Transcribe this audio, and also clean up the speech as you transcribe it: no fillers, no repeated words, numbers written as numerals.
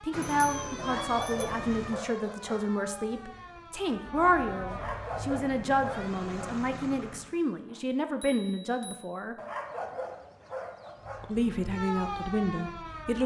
Tinkerbell, he called softly after making sure that the children were asleep. Tink, where are you? She was in a jug for the moment, and liking it extremely. She had never been in a jug before. Leave it hanging out the window.